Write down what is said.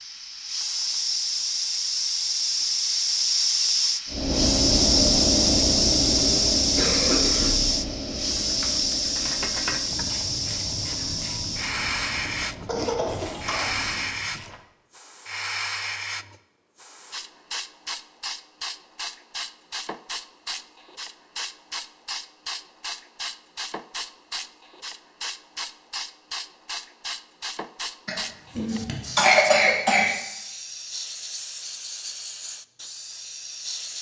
(no speech)